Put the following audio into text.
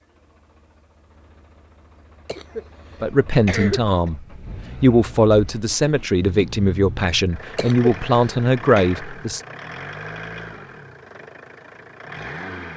but repentant arm. You will follow to the cemetery the victim of your passion, and you will plant on her grave the